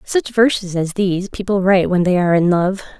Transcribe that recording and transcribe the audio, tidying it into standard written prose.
Such verses as these people write when they are in love,